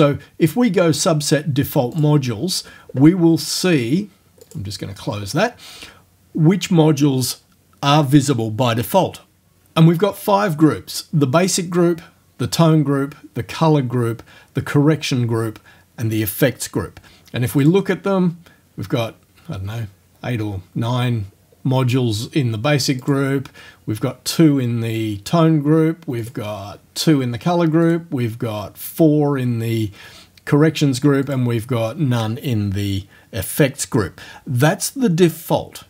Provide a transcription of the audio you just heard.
So if we go subset default modules, we will see, I'm just going to close that, which modules are visible by default. And we've got 5 groups: the basic group, the tone group, the color group, the correction group, and the effects group. And if we look at them, we've got, I don't know, 8 or 9 modules in the basic group, we've got 2 in the tone group, we've got 2 in the color group, we've got 4 in the corrections group, and we've got none in the effects group. That's the default.